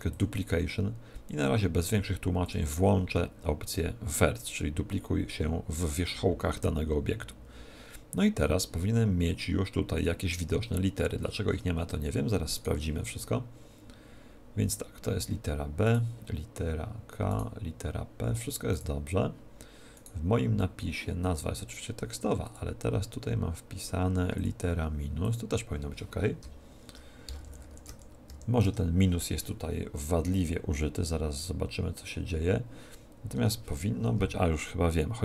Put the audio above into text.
duplication i na razie bez większych tłumaczeń włączę opcję Verts, czyli duplikuj się w wierzchołkach danego obiektu. No i teraz powinienem mieć już tutaj jakieś widoczne litery. Dlaczego ich nie ma, to nie wiem, zaraz sprawdzimy wszystko. Więc tak, to jest litera B, litera K, litera P, wszystko jest dobrze. W moim napisie nazwa jest oczywiście tekstowa, ale teraz tutaj mam wpisane litera minus, to też powinno być OK. Może ten minus jest tutaj wadliwie użyty, zaraz zobaczymy, co się dzieje. Natomiast powinno być, a już chyba wiem,